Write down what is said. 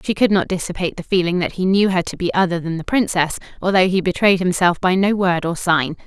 She could not dissipate the feeling that he knew her to be other than the princess, although he betrayed himself by no word or sign.